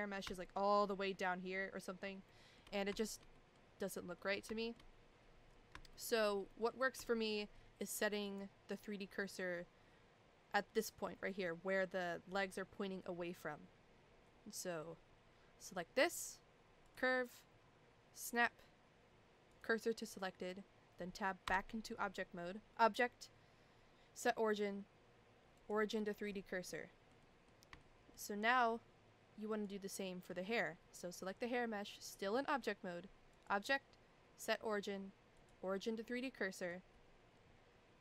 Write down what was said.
mesh is like all the way down here or something, and it just doesn't look right to me. So what works for me is setting the 3D cursor at this point right here where the legs are pointing away from. So select this, curve, snap, cursor to selected, then tab back into object mode, object, set origin, origin to 3D cursor. So now you want to do the same for the hair. So select the hair mesh, still in object mode, object, set origin, origin to 3D cursor,